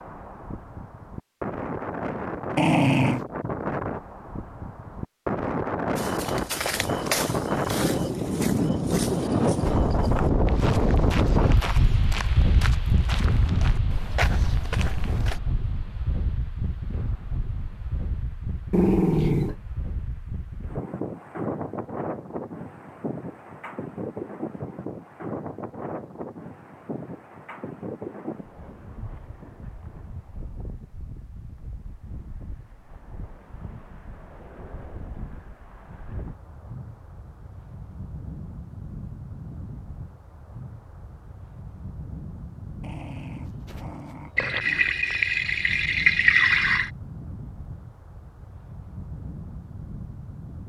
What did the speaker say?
(no speech)